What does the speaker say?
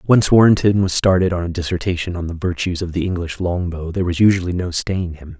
Once Warrenton was started on a dissertation on the virtues of the English longbow, there was usually no staying him.